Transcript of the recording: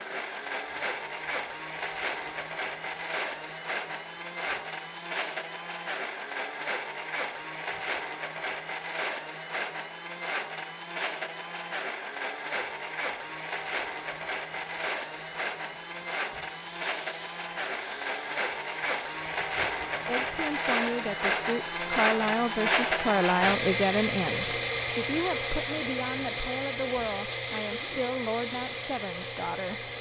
beg to inform you that the suit Carlisle versus Carlisle is at an end. If you have put me beyond the pale of the world, I am still Lord Mount Severn's daughter.